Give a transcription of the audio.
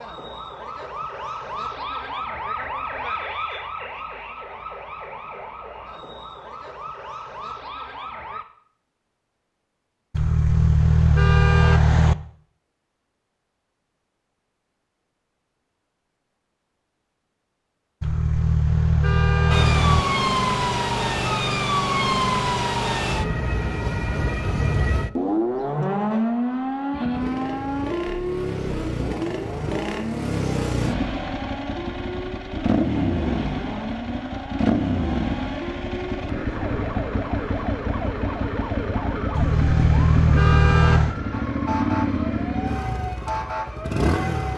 (no speech)